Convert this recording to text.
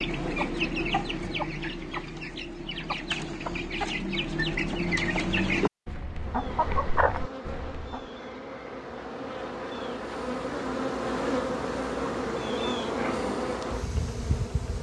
(no speech)